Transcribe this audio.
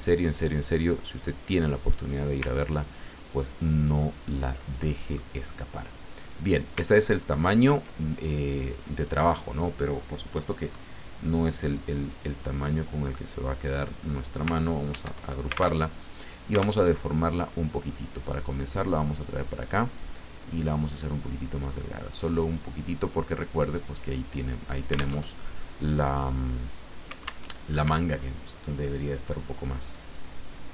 en serio, si usted tiene la oportunidad de ir a verla, pues no la deje escapar. Bien, este es el tamaño de trabajo, ¿no? Pero por supuesto que no es el tamaño con el que se va a quedar nuestra mano. Vamos a agruparla y vamos a deformarla un poquitito. Para comenzar la vamos a traer para acá y la vamos a hacer un poquitito más delgada, solo un poquitito, porque recuerde pues que ahí tenemos la manga, que debería estar un poco más